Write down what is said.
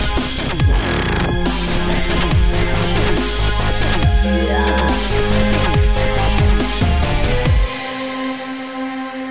(no speech)